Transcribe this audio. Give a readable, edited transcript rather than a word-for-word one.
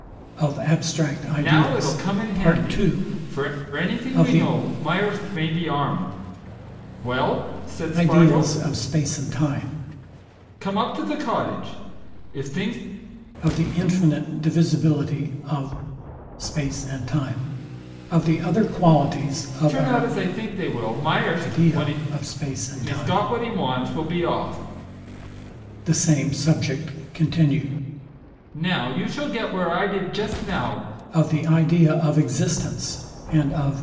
of abstract ideas. Now it'll come in handy. Part 2. For anything we know, my Earth may be armed. Well, said Spargo, ideas of space and time. Come up to the cottage. If things... Of the infinite divisibility of space and time. Of the other qualities of turn out as I think they will. My Earth, of space and time. He's got what he wants, will be off. The same subject continued. Now, you shall get where I did just now. Of the idea of existence and of